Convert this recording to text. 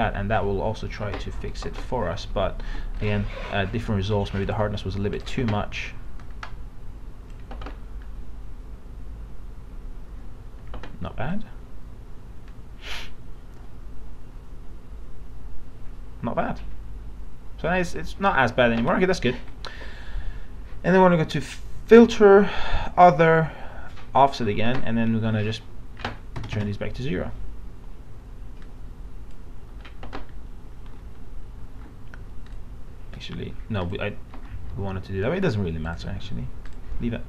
and that will also try to fix it for us. But again, different results. Maybe the hardness was a little bit too much. Not bad. Not bad. So it's not as bad anymore. Okay, that's good. And then we're going to go to filter, other, offset again, and then we're going to just turn these back to 0. Actually, no, we wanted to do that, but it doesn't really matter actually. Leave it.